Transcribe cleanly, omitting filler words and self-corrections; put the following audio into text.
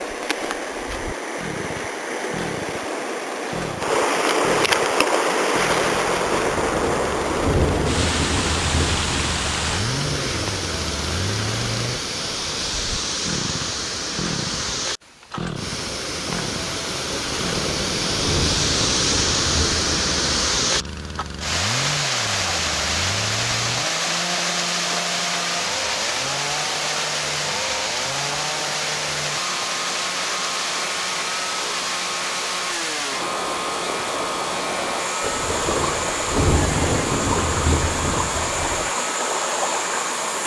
(no speech)